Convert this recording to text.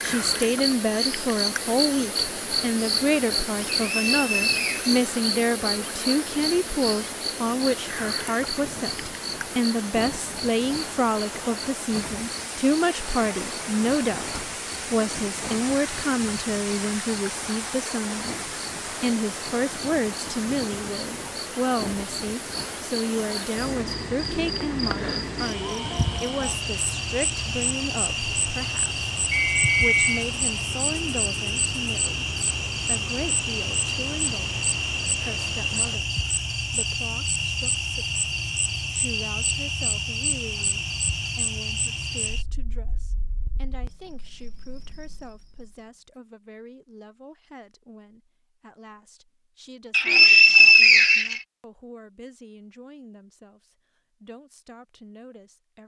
She stayed in bed for a whole week, and the greater part of another, missing thereby 2 candy pools on which her heart was set, and the best sleighing frolic of the season. Too much party, no doubt, was his inward commentary when he received the summons, and his first words to Milly were, "Well, Missy, so you are down with fruitcake and mother, are you?" It was the strict bringing up, perhaps, which made him so indulgent to Milly, a great deal too indulgent. Her stepmother. The clock struck 6. She roused herself wearily and went upstairs to dress, and I think she proved herself possessed of a very level head when, at last, she decided that it was not people who are busy enjoying themselves don't stop to notice